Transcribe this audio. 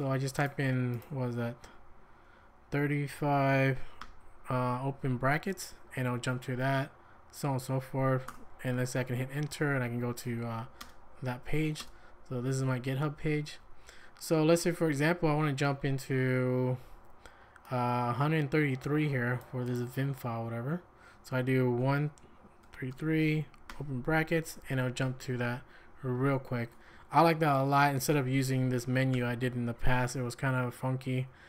So I just type in, what was that, 35 open brackets, and I'll jump to that, so on and so forth. And let's say I can hit enter and I can go to that page. So this is my GitHub page. So let's say, for example, I want to jump into 133 here for this Vim file, whatever. So I do 133 open brackets, and I'll jump to that real quick. I like that a lot. Instead of using this menu I did in the past, it was kind of funky.